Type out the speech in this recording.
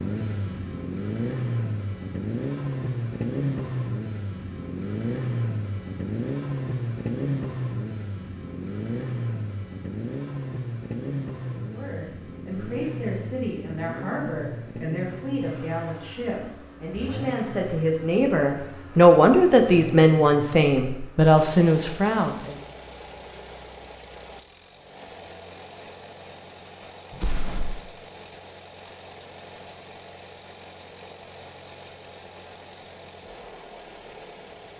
Praised their city and their harbor and their fleet of gallant ships. And each man said to his neighbor, "No wonder that these men won fame." But Alcinous frowned.